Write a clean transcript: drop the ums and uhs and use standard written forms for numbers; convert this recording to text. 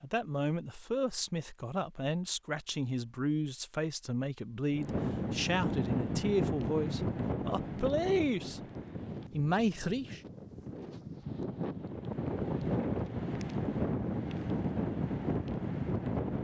At that moment the first smith got up and, scratching his bruised face to make it bleed, shouted in a tearful voice, "Police! In Maestricht!"